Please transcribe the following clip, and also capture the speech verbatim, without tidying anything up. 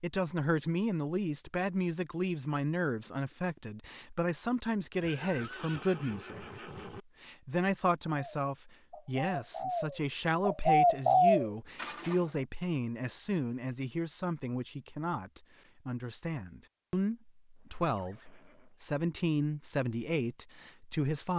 It doesn't hurt me in the least. Bad music leaves my nerves unaffected, but I sometimes get a headache from good music. Then I thought to myself, yes, such a shallow pate as you feels a pain as soon as he hears something which he cannot understand. June twelfth, seventeen seventy-eight, to his father.